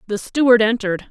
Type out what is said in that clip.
The steward entered.